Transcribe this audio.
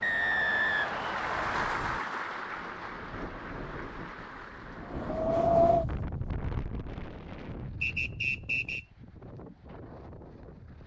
(no speech)